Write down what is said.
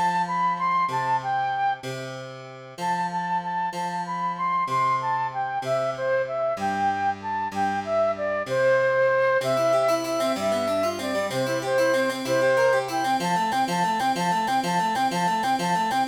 (no speech)